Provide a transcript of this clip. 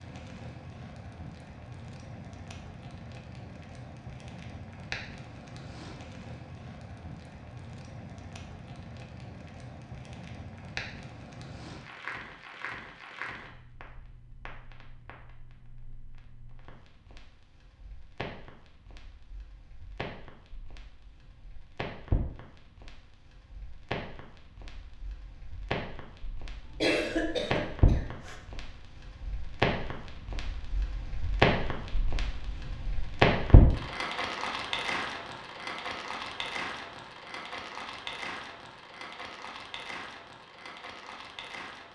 (no speech)